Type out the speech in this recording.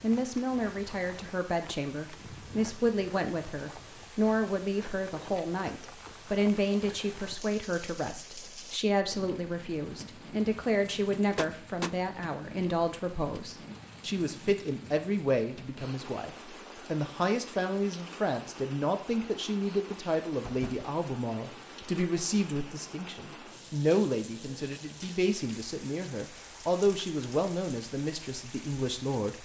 When Miss Milner retired to her bedchamber, Miss Woodley went with her, nor would leave her the whole night; but in vain did she persuade her to rest; she absolutely refused, and declared she would never from that hour indulge repose. She was fit in every way to become his wife, and the highest families of France did not think that she needed the title of Lady Albemarle to be received with distinction. No lady considered it debasing to sit near her, although she was well known as the mistress of the English lord.